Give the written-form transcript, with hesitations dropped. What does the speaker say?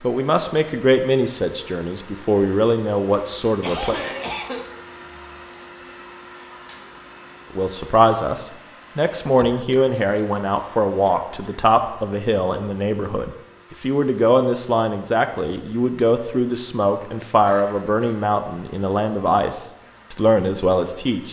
But we must make a great many such journeys before we really know what sort of a place will surprise us. Next morning, Hugh and Harry went out for a walk to the top of a hill in the neighborhood. If you were to go in this line exactly, you would go through the smoke and fire of a burning mountain in a land of ice. Learn as well as teach.